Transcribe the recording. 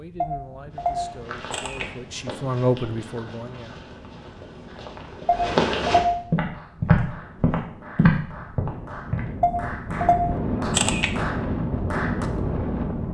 Waited in the light of the stove, the door of which she flung open before going in.